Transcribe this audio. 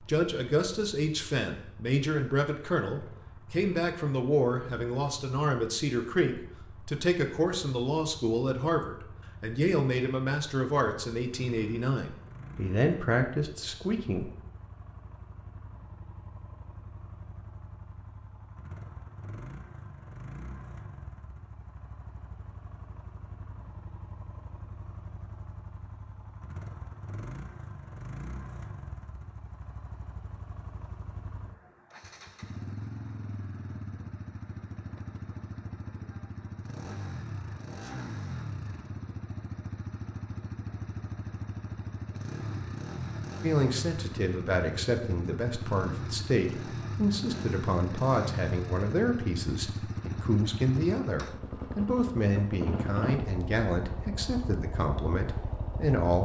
Judge Augustus H. Fenn, Major and Brevet Colonel, came back from the war having lost an arm at Cedar Creek to take a course in the law school at Harvard, and Yale made him a Master of Arts in 1889. He then practiced squeaking. Feeling sensitive about accepting the best part of the steak, insisted upon Pod's having one of their pieces and Coonskin the other, and both men, being kind and gallant, accepted the compliment, and all